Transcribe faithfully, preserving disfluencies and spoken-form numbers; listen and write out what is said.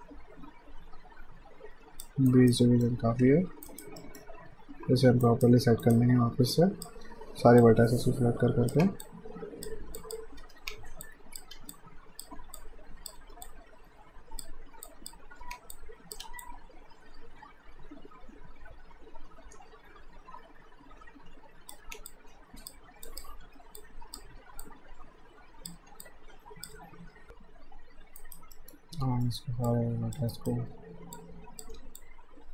बीस डिवीजन काफ़ी है। इसे हम प्रॉपरली सेट कर लेंगे वापस से सारे वर्टाइसेस को सिलेक्ट कर करके। हाँ, इसको सारे वर्टाइस को